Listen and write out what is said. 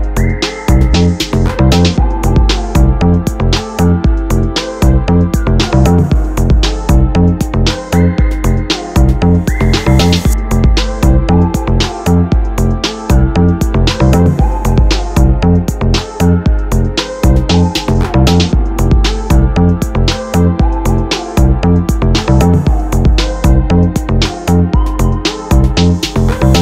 (no speech)